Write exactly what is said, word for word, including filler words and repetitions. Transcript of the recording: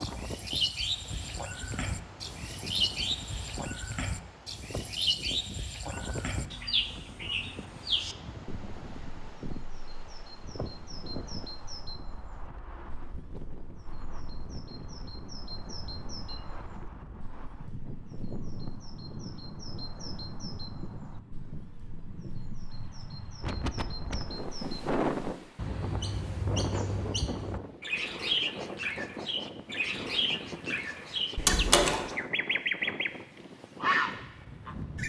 (no speech)